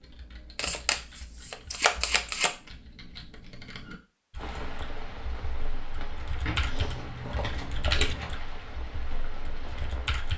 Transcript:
(no speech)